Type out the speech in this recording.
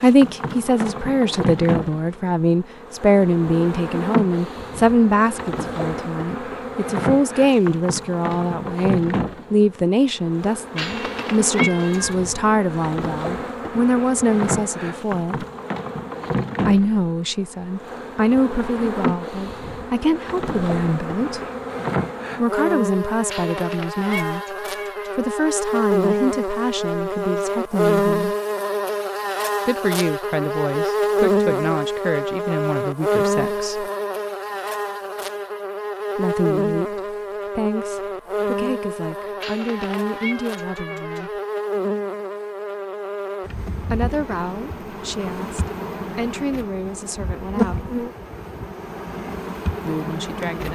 I think he says his prayers to the dear Lord for having spared him being taken home, and 7 baskets full tonight. It's a fool's game to risk your all that way and leave the nation desolate. Mr. Jones was tired of lying down when there was no necessity for it. I know, she said. I know perfectly well, but I can't help the way I'm built. Ricardo was impressed by the governor's manner. For the first time, a hint of passion could be detected in him. Good for you, cried the boys, quick to acknowledge courage even in one of the weaker sex. Nothing to eat. Thanks. The cake is like underdone India rubber wire. Another row? She asked, entering the room as the servant went out. When she dragged it